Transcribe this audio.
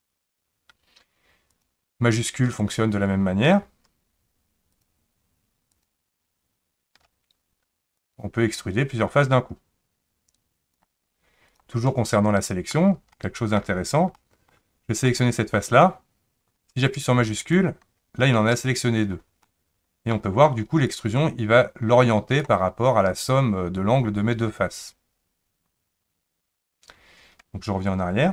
Majuscule fonctionne de la même manière. On peut extruder plusieurs faces d'un coup. Toujours concernant la sélection, quelque chose d'intéressant. Je vais sélectionner cette face-là. Si j'appuie sur majuscule, là il en a sélectionné 2. Et on peut voir que du coup l'extrusion, il va l'orienter par rapport à la somme de l'angle de mes 2 faces. Donc je reviens en arrière.